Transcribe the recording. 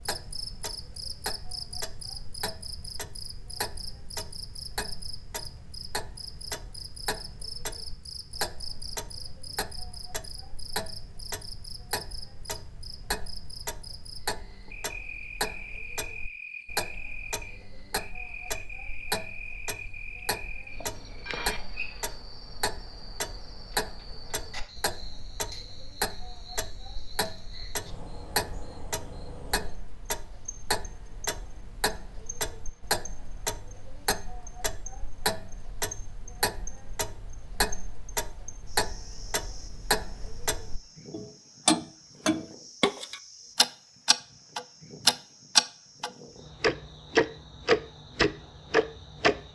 (no speech)